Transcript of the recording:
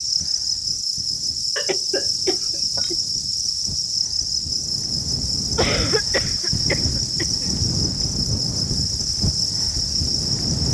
(no speech)